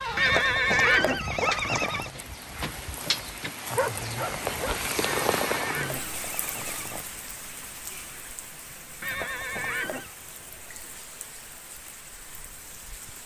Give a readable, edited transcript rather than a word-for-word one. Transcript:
(no speech)